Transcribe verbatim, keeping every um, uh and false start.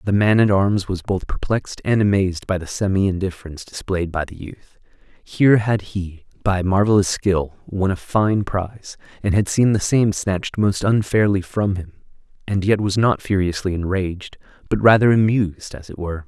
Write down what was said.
The man-at-arms was both perplexed and amazed by the semi-indifference displayed by the youth. Here had he, by marvelous skill, won a fine prize, and had seen the same snatched most unfairly from him, and yet was not furiously enraged, but rather amused, as it were.